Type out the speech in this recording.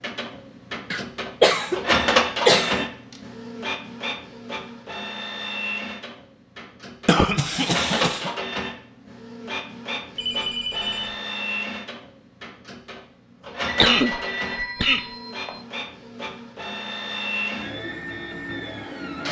(no speech)